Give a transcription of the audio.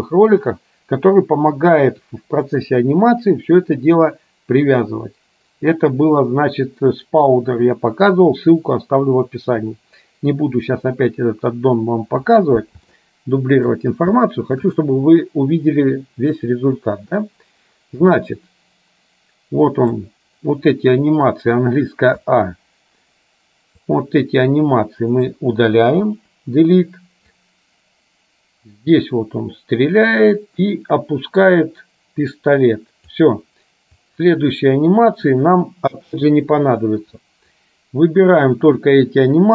ролика, который помогает в процессе анимации все это дело привязывать. Это было, значит, Spawder я показывал, ссылку оставлю в описании. Не буду сейчас опять этот аддон вам показывать, дублировать информацию. Хочу, чтобы вы увидели весь результат. Да? Значит, вот он, вот эти анимации, английская А. Вот эти анимации мы удаляем, delete. Здесь вот он стреляет и опускает пистолет. Все. Следующие анимации нам опять же не понадобятся. Выбираем только эти анимации.